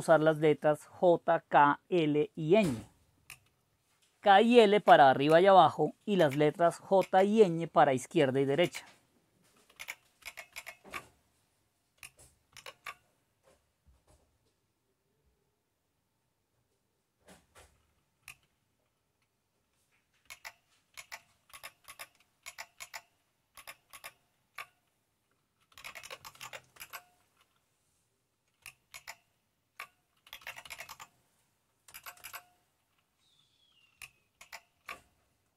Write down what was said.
usar las letras J, K, L y ñ. K y L para arriba y abajo y las letras J y ñ para izquierda y derecha.